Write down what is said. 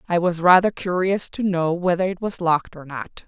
I was rather curious to know whether it was locked or not.